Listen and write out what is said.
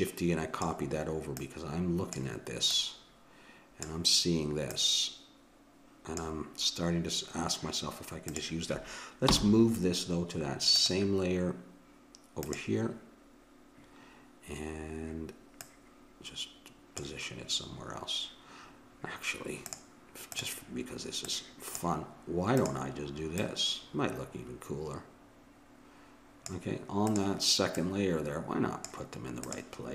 Shift-D and I copied that over because I'm looking at this and I'm seeing this. And I'm starting to ask myself if I can just use that. Let's move this though to that same layer over here and just position it somewhere else. Actually, just because this is fun, why don't I just do this? Might look even cooler. Okay, on that second layer there, why not put them in the right place?